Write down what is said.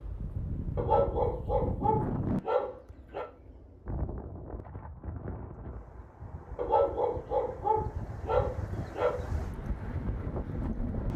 (no speech)